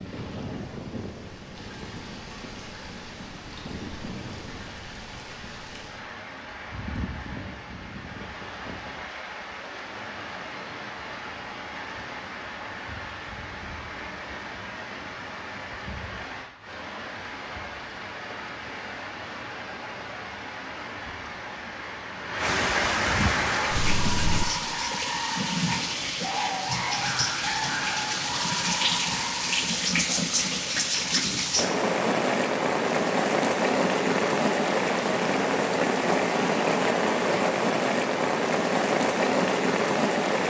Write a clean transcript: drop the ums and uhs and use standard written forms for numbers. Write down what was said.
(no speech)